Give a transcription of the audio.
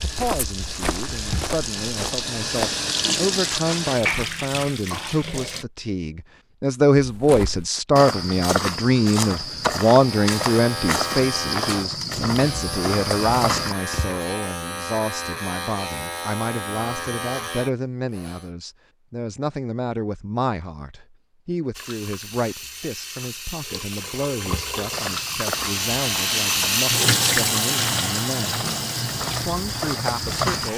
pause ensued, and suddenly I felt myself overcome by a profound and hopeless fatigue, as though his voice had startled me out of a dream of wandering through empty spaces whose immensity had harassed my soul and exhausted my body. I might have lasted it out better than many others. There was nothing the matter with my heart. He withdrew his right fist from his pocket, and the blow he struck on his chest resounded like a muffled detonation in the night. Swung through half a circle